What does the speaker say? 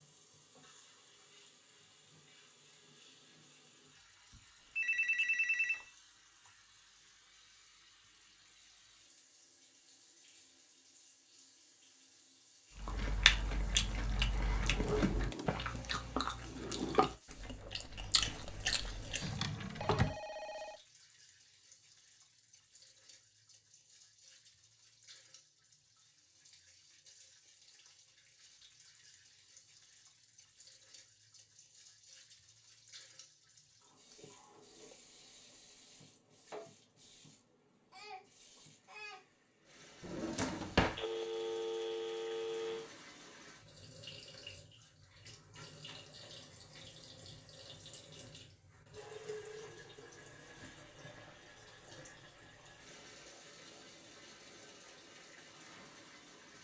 (no speech)